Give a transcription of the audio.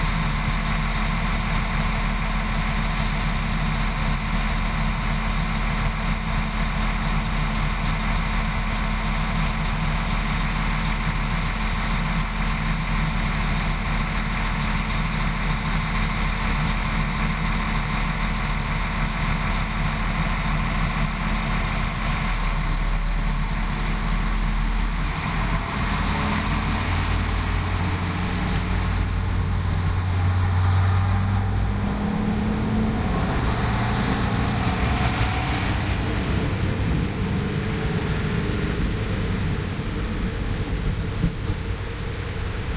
(no speech)